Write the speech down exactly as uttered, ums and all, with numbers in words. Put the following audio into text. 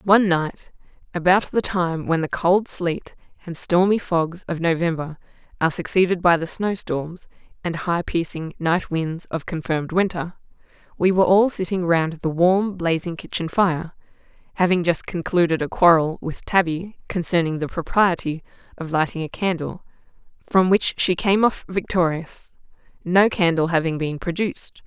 One night, about the time when the cold sleet and stormy fogs of November are succeeded by the snowstorms and high-piercing night winds of confirmed winter, we were all sitting round the warm, blazing kitchen fire, having just concluded a quarrel with Tabby concerning the propriety of lighting a candle, from which she came off victorious, no candle having been produced,